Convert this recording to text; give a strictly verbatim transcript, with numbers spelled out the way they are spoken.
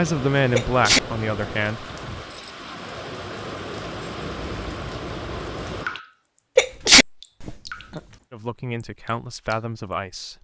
The eyes of the man in black, on the other hand. Of looking into countless fathoms of ice.